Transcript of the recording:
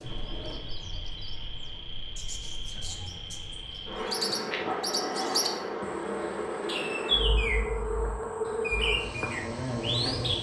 (no speech)